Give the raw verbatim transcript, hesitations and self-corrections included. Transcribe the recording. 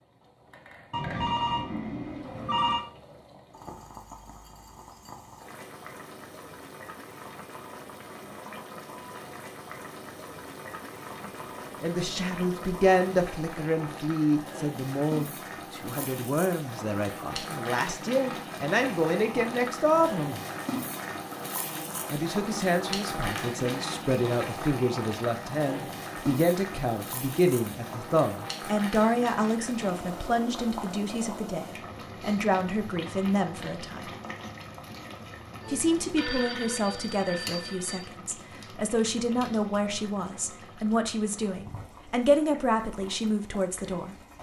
And the shadows began to flicker and flee, said the mole. Two hundred worms that I got last year, and I'm going to get next autumn. And he took his hands from his pockets and, spreading out the fingers of his left hand, began to count, beginning at the thumb. And Darya Alexandrovna plunged into the duties of the day, and drowned her grief in them for a time. She seemed to be pulling herself together for a few seconds, as though she did not know where she was, and what she was doing, and getting up rapidly, she moved towards the door.